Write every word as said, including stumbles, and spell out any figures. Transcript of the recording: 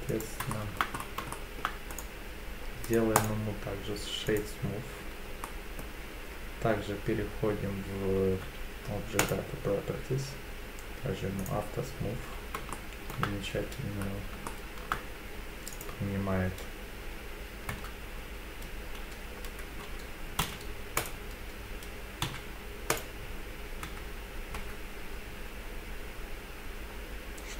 Соответственно, делаем ему также Shade Smooth. Также переходим в Object Data Properties. Также ему Auto Smooth. Замечательно принимает